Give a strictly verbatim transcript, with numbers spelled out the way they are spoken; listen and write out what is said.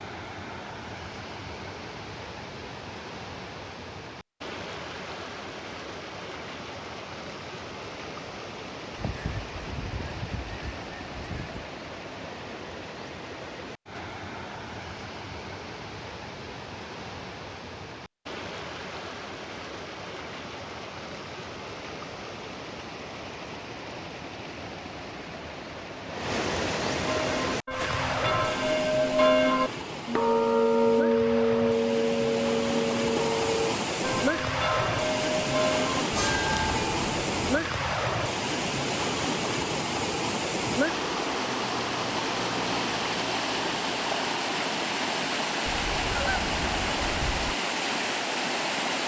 (no speech)